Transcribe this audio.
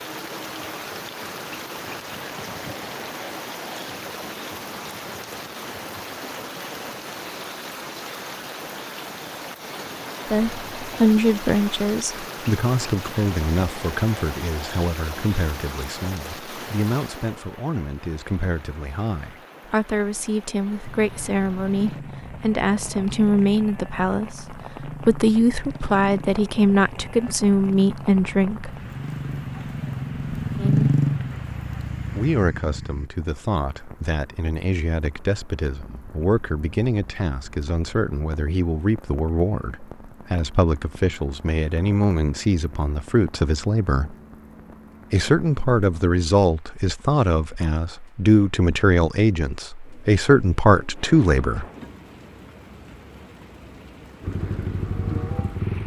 100 branches. The cost of clothing enough for comfort is, however, comparatively small. The amount spent for ornament is comparatively high. Arthur received him with great ceremony, and asked him to remain at the palace, but the youth replied that he came not to consume meat and drink. We are accustomed to the thought that in an Asiatic despotism, a worker beginning a task is uncertain whether he will reap the reward, as public officials may at any moment seize upon the fruits of his labor. A certain part of the result is thought of as due to material agents, a certain part to labor.